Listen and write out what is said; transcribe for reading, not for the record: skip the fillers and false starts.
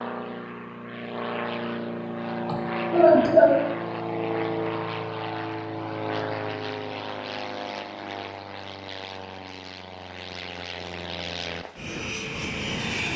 (no speech)